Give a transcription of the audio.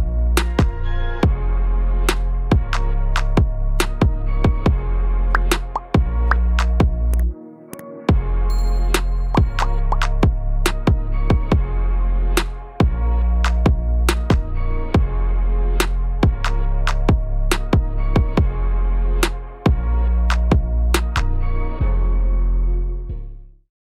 (no speech)